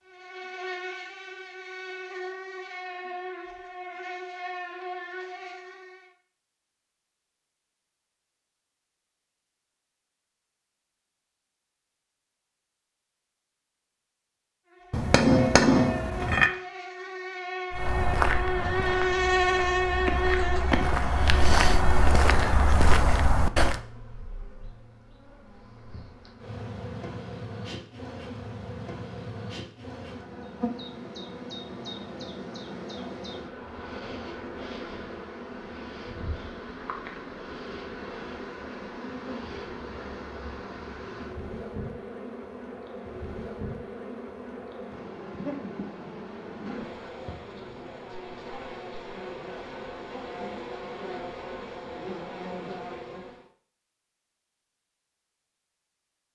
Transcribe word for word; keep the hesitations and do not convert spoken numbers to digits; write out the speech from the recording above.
(no speech)